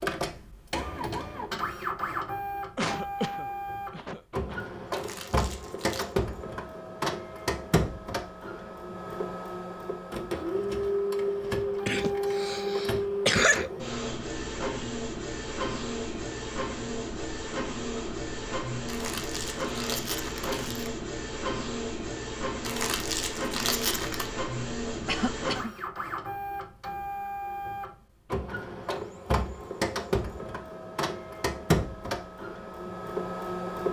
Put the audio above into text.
(no speech)